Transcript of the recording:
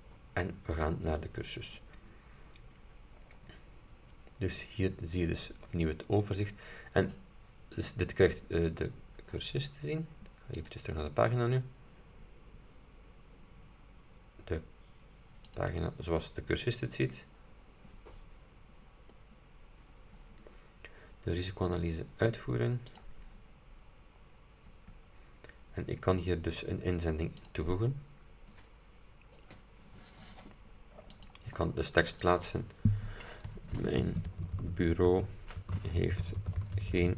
En we gaan naar de cursus. Dus hier zie je dus opnieuw het overzicht. En dus dit krijgt de cursus te zien. Ik ga even terug naar de pagina nu. De pagina zoals de cursist het ziet. De risicoanalyse uitvoeren. En ik kan hier dus een inzending toevoegen. Ik kan dus tekst plaatsen. Mijn bureau heeft geen